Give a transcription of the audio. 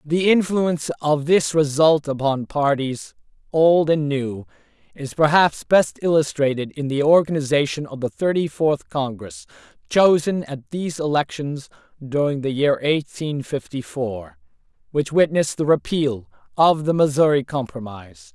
The influence of this result upon parties, old and new, is perhaps best illustrated in the organization of the 34th Congress, chosen at these elections during the year 1854, which witnessed the repeal of the Missouri Compromise.